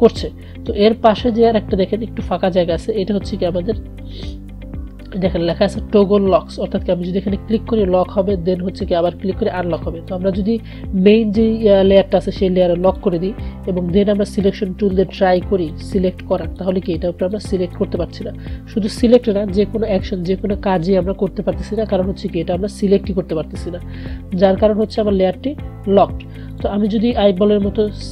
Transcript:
করছে। তো এর পাশে যে আর একটা দেখেন একটু ফাঁকা জায়গা আছে, এটা হচ্ছে কি আমাদের দেখেন লেখা আছে টগল লকস, অর্থাৎ কি আমি যদি এখানে ক্লিক করি লক হবে, দেন হচ্ছে কি আবার ক্লিক করে আনলক হবে। তো আমরা যদি মেইন যে লেয়ারটা আছে সেই লেয়ারে লক করে দিই এবং দেন আমরা সিলেকশন টুল দিয়ে ট্রাই করি সিলেক্ট করার, তাহলে কি এটা উপরে আমরা সিলেক্ট করতে পারছি না। শুধু সিলেক্ট না, যে কোনো অ্যাকশন যে কোনো কাজই আমরা করতে পারতেছি না, কারণ হচ্ছে কি এটা আমরা সিলেক্টই করতে পারতেছি না, যার কারণ হচ্ছে আমার লেয়ারটি লকড। তো আমি যদি আইবলের মতো